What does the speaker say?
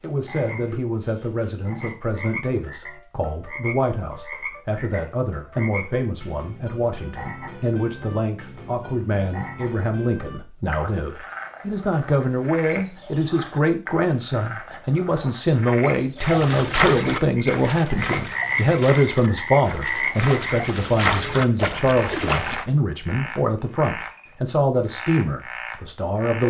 It was said that he was at the residence of President Davis, called the White House, after that other and more famous one at Washington, in which the lank, awkward man Abraham Lincoln now lived. "It is not Governor Ware, it is his great-grandson, and you mustn't send him away, telling those terrible things that will happen to him." He had letters from his father, and he expected to find his friends at Charleston, in Richmond, or at the front, and saw that a steamer, the Star of the